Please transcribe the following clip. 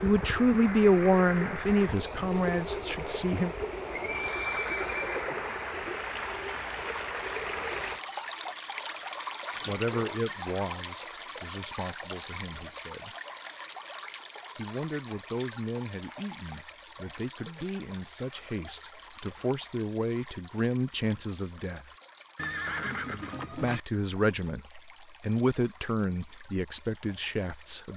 It would truly be a warren if any of his comrades should see him. Whatever it was responsible for him, he said. He wondered what those men had eaten that they could be in such haste to force their way to grim chances of death. Back to his regiment, and with it turned the expected shafts of